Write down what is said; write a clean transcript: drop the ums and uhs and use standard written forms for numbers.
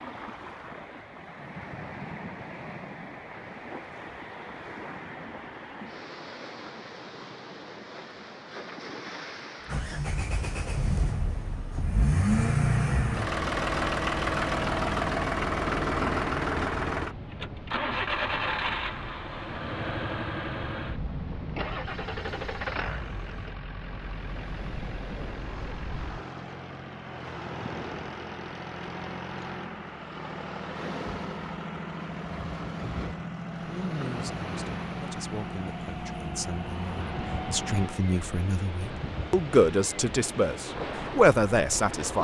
Strengthen you for another week. Good as to disperse, whether they're satisfied.